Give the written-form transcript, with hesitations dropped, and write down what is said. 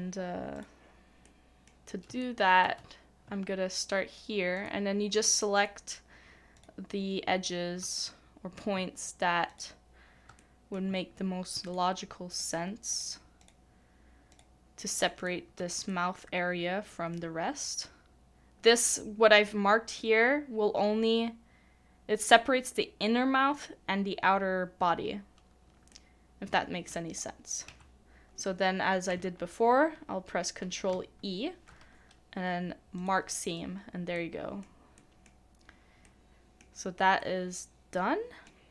And to do that, I'm gonna start here, and then you just select the edges or points that would make the most logical sense to separate this mouth area from the rest. This, what I've marked here, will only, it separates the inner mouth and the outer body, if that makes any sense. So then, as I did before, I'll press Ctrl E and then mark seam, and there you go. So that is done.